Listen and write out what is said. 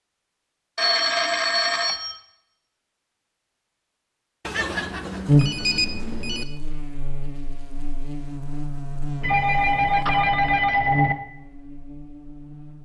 (no speech)